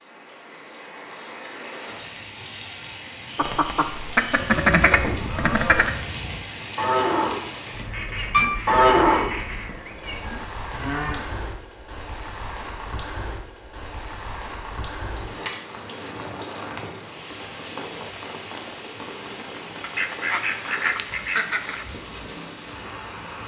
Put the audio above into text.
(no speech)